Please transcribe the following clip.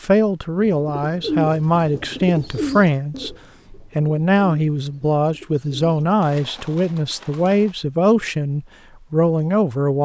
failed to realize how it might extend to France, and when now he was obliged with his own eyes to witness the waves of ocean rolling over